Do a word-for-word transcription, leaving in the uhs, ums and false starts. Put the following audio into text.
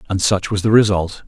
And such was the result.